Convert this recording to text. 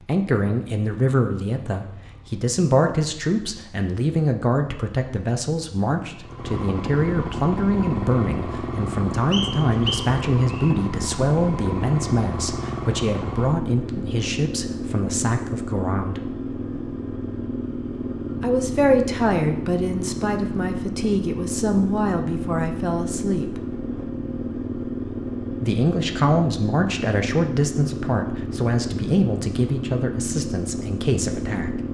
Anchoring in the river Lieta, he disembarked his troops and, leaving a guard to protect the vessels, marched to the interior, plundering and burning, and from time to time dispatching his booty to swell the immense mass which he had brought in his ships from the sack of Khorramd. I was very tired, but in spite of my fatigue it was some while before I fell asleep. The English columns marched at a short distance apart so as to be able to give each other assistance in case of attack.